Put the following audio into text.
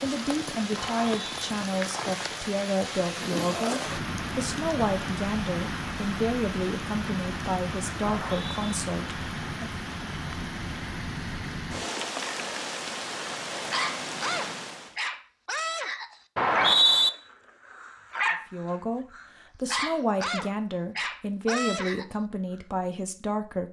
In the deep and retired channels of Tierra del Fuego, the snow-white gander, invariably accompanied by his dog-bill consort, the snow-white gander, invariably accompanied by his darker